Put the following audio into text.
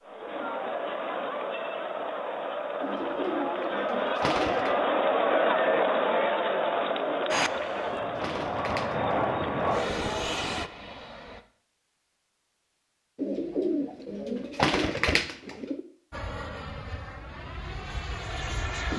(no speech)